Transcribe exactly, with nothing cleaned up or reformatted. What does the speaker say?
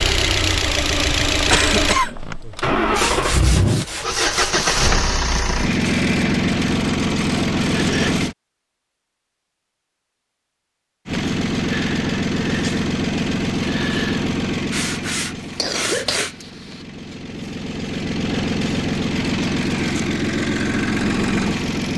(no speech)